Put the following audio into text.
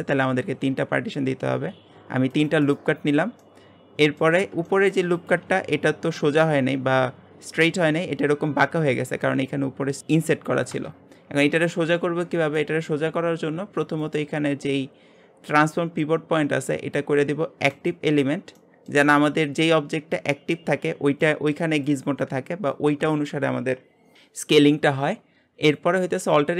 তাহলে আমাদেরকে 3টা পার্টিশন দিতে হবে। আমি 3টা লুপ কাট নিলাম। এরপরে উপরে যে লুপ কাটটা এটা তো সোজা হয় নাই বা স্ট্রেইট হয় নাই, এটা এরকম বাঁকা হয়ে গেছে কারণ এখানে উপরে ইনসেট করা ছিল। এখন এটাকে সোজা করবো কীভাবে? এটাকে সোজা করার জন্য প্রথমত এখানে যেই ট্রান্সফর্ম পিভট পয়েন্ট আছে এটা করে দেব অ্যাক্টিভ এলিমেন্ট, যেন আমাদের যেই অবজেক্টটা অ্যাক্টিভ থাকে ওইখানে গিজমোটা থাকে বা ওইটা অনুসারে আমাদের স্কেলিংটা হয়। এরপরে হইতেছে অল্টার